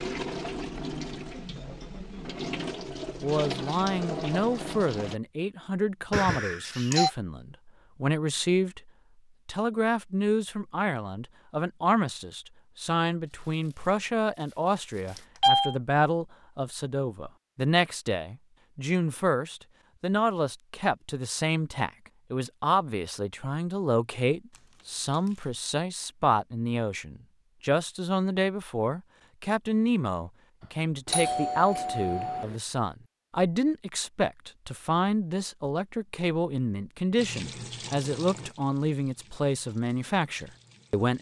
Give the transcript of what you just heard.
was lying no further than 800 kilometers from Newfoundland when it received telegraphed news from Ireland of an armistice signed between Prussia and Austria after the Battle of Sadova. The next day, June 1st, the Nautilus kept to the same tack. It was obviously trying to locate some precise spot in the ocean. Just as on the day before, Captain Nemo came to take the altitude of the sun. I didn't expect to find this electric cable in mint condition, as it looked on leaving its place of manufacture. It went